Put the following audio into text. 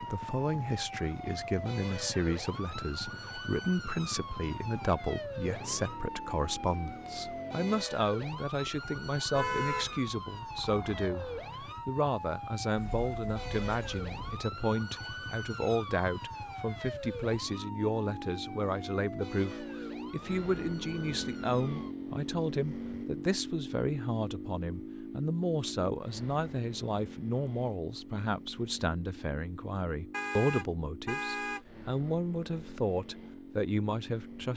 The following history is given in a series of letters, written principally in a double yet separate correspondence. I must own that I should think myself inexcusable so to do, the rather as I am bold enough to imagine it a point out of all doubt from 50 places in your letters where I to labour the proof, if he would ingenuously own. I told him that this was very hard upon him, and the more so as neither his life nor morals perhaps would stand a fair inquiry. Laudable motives, and one would have thought that you might have trusted